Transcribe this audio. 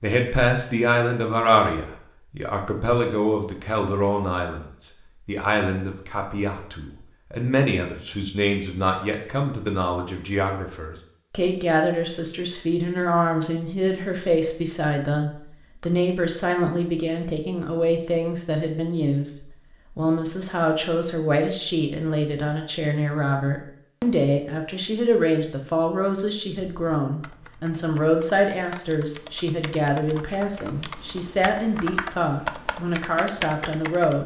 They had passed the island of Araria, the archipelago of the Calderon Islands, the island of Capiatu, and many others whose names have not yet come to the knowledge of geographers. Kate gathered her sister's feet in her arms and hid her face beside them. The neighbors silently began taking away things that had been used, while Mrs. Howe chose her whitest sheet and laid it on a chair near Robert. One day, after she had arranged the fall roses she had grown, and some roadside asters she had gathered in passing, she sat in deep thought when a car stopped on the road.